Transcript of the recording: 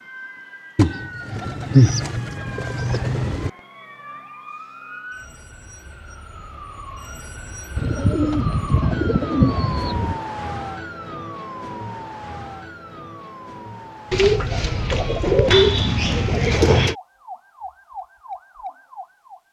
(no speech)